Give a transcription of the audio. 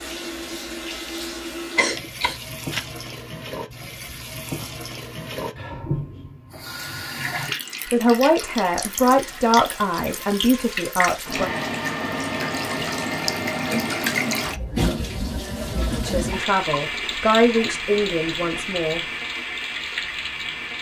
With her white hair, bright dark eyes, and beautifully arched and travel, Guy reached England once more.